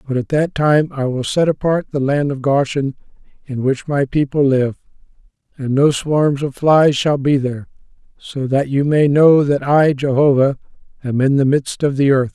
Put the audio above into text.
But at that time I will set apart the land of Goshen, in which my people live, and no swarms of flies shall be there, so that you may know that I, Jehovah, am in the midst of the earth.